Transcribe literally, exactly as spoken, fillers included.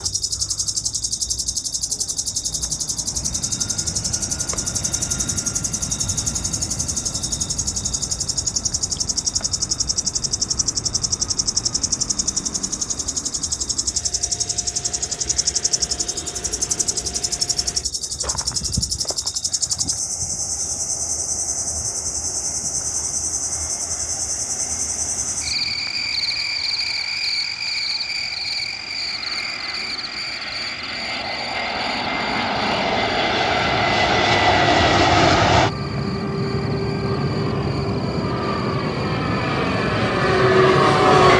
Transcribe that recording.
(no speech)